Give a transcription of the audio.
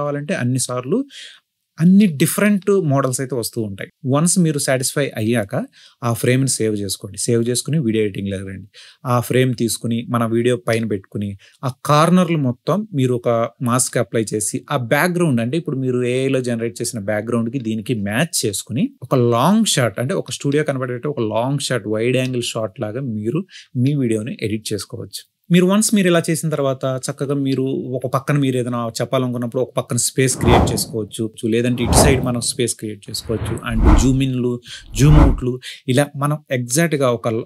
కావాలంటే అన్ని సార్లు అన్ని డిఫరెంట్ మోడల్స్ అయితే వస్తూ ఉంటాయి. వన్స్ మీరు సాటిస్ఫై అయ్యాక ఆ ఫ్రేమ్ని సేవ్ చేసుకోండి. సేవ్ చేసుకుని వీడియో ఎడిటింగ్లో రండి. ఆ ఫ్రేమ్ తీసుకుని మన వీడియో పైన పెట్టుకుని ఆ కార్నర్లు మొత్తం మీరు ఒక మాస్క్ అప్లై చేసి ఆ బ్యాక్గ్రౌండ్ అంటే ఇప్పుడు మీరు ఏఐలో జనరేట్ చేసిన బ్యాక్గ్రౌండ్కి దీనికి మ్యాచ్ చేసుకుని ఒక లాంగ్ షాట్ అంటే ఒక స్టూడియో కనబడేట ఒక long shot wide angle shot లాగా మీరు మీ వీడియోని ఎడిట్ చేసుకోవచ్చు. మీరు ఇలా చేసిన తర్వాత చక్కగా మీరు ఒక పక్కన మీరు ఏదైనా చెప్పాలనుకున్నప్పుడు ఒక పక్కన స్పేస్ క్రియేట్ చేసుకోవచ్చు, లేదంటే ఇటు సైడ్ మనం స్పేస్ క్రియేట్ చేసుకోవచ్చు. అండ్ జూమ్ ఇన్లు, జూమ్ అవుట్లు ఇలా మనం ఎగ్జాక్ట్గా ఒక